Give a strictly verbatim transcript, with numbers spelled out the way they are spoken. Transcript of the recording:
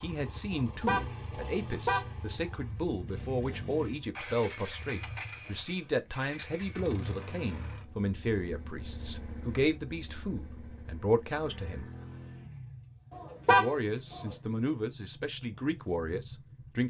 He had seen, too, that Apis, the sacred bull before which all Egypt fell prostrate, received at times heavy blows of a cane from inferior priests, who gave the beast food and brought cows to him. Warriors, since the maneuvers, especially Greek warriors, drink